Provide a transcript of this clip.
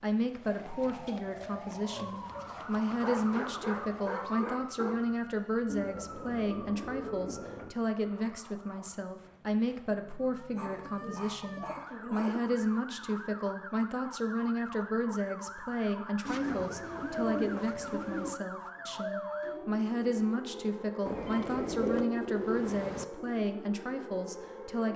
I make but a poor figure at composition. My head is much too fickle, my thoughts are running after birds' eggs, play, and trifles, till I get vexed with myself. I make but a poor figure at composition. My head is much too fickle, my thoughts are running after birds' eggs, play, and trifles, till I get vexed with myself. My head is much too fickle, my thoughts are running after birds' eggs, play, and trifles, till I